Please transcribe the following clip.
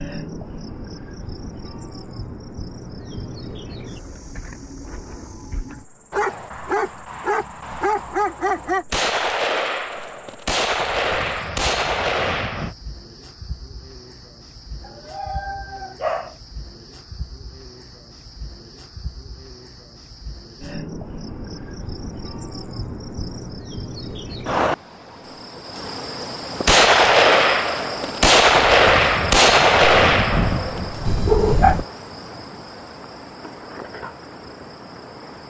(no speech)